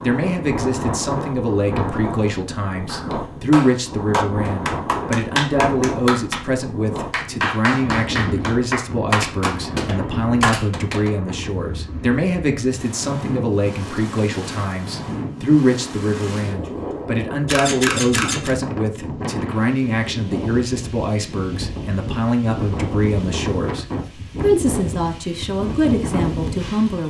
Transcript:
There may have existed something of a lake in pre-glacial times through which the river ran, but it undoubtedly owes its present width to the grinding action of the irresistible icebergs and the piling up of debris on the shores. There may have existed something of a lake in pre-glacial times through which the river ran, but it undoubtedly owes its present width to the grinding action of the irresistible icebergs and the piling up of debris on the shores. Princesses ought to show a good example to humbler